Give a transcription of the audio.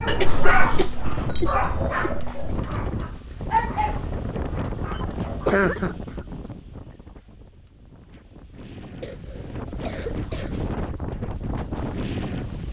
(no speech)